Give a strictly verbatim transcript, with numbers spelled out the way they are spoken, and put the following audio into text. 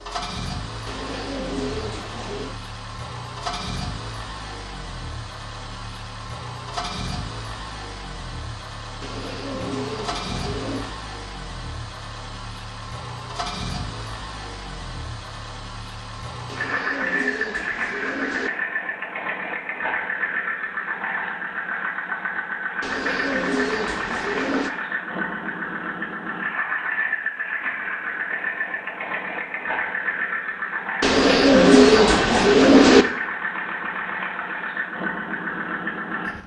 (no speech)